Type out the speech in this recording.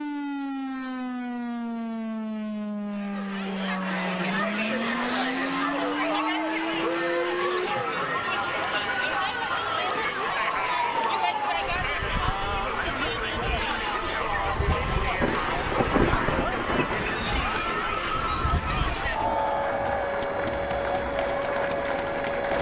(no speech)